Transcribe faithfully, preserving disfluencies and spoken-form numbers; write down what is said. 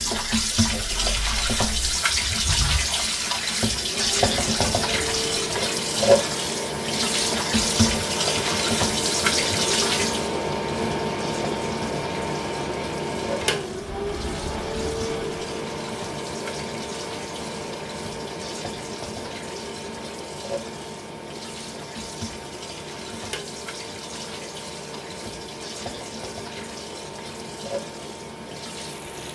(no speech)